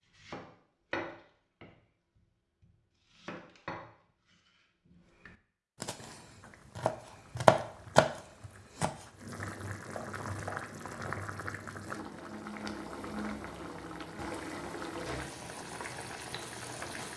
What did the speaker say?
(no speech)